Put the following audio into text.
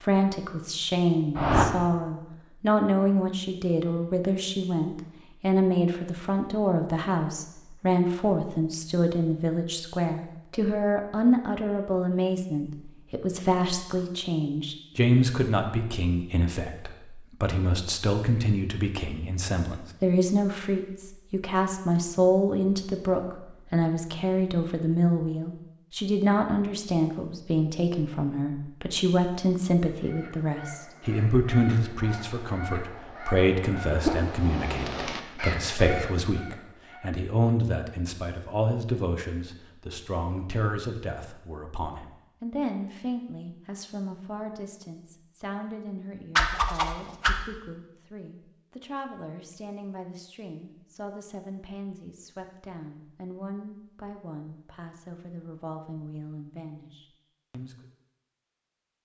frantic with shame and sorrow, not knowing what she did or whither she went, Anna made for the front door of the house, ran forth and stood in the village square. To her unutterable amazement, it was vastly changed. James could not be king in effect, but he must still continue to be king in semblance. There is no Fritz. You cast my soul into the brook, and I was carried over the mill wheel. She did not understand what was being taken from her, but she wept in sympathy with the rest. He importuned his priests for comfort, prayed, confessed, and communicated, but his faith was weak, and he owned that, in spite of all his devotions, the strong terrors of death were upon him. And then, faintly, as from a far distance, sounded in her ear the call of the cuckoo 3. The traveller, standing by the stream, saw the 7 pansies swept down, and one by one pass over the revolving wheel and vanish.